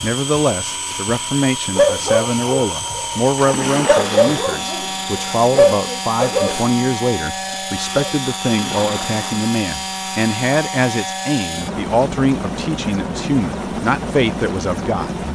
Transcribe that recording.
Nevertheless, the Reformation of Savonarola, more reverential than Luther's, which followed about 5 and 20 years later, respected the thing while attacking the man, and had as its aim the altering of teaching that was human, not faith that was of God.